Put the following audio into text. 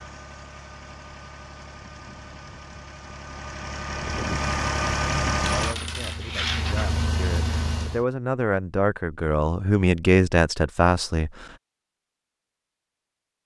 There was another and darker girl, whom he had gazed at steadfastly,